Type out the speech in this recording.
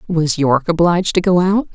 Was York obliged to go out?